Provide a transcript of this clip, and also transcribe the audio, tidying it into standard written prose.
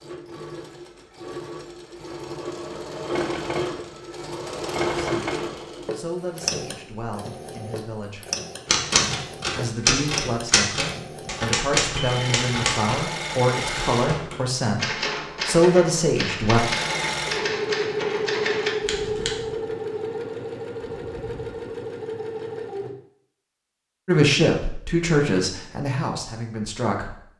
So lives Sage dwell in his village. As the bee collects nectar and departs without injuring the flower, or its color, or scent, so lives Sage dwell. Of a ship, 2 churches, and a house having been struck,